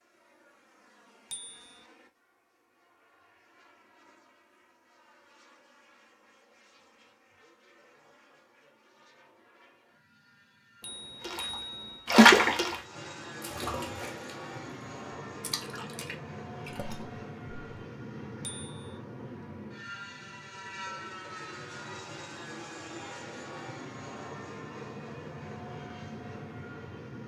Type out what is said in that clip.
(no speech)